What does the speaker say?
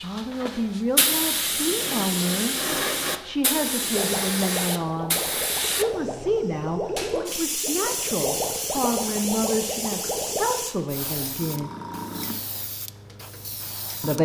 Father will be real glad too, Elmer. She hesitated and then went on. You must see now, it was natural. Father and Mother should have felt the way they did.